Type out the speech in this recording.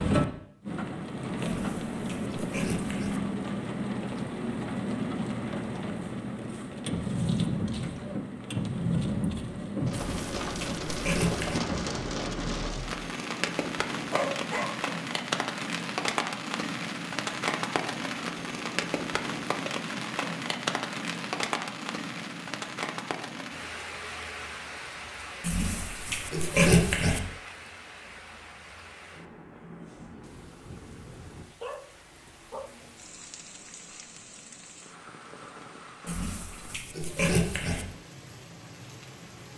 (no speech)